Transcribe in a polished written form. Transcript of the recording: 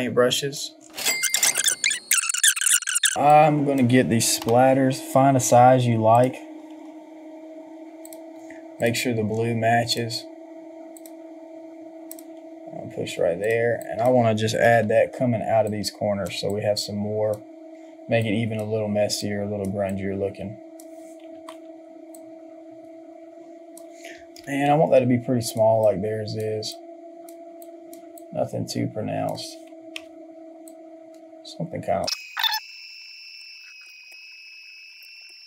paintbrushes. I'm gonna get these splatters. Find a size you like. Make sure the blue matches. I'll push right there, and I want to just add that coming out of these corners so we have some more. Make it even a little messier, a little grungier looking. And I want that to be pretty small like theirs is. Nothing too pronounced. Something kind of